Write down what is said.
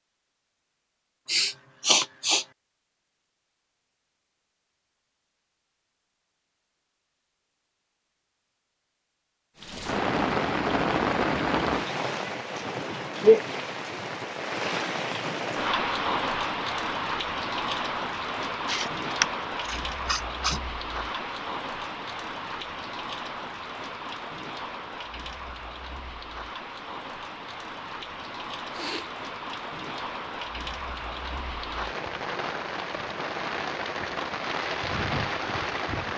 (no speech)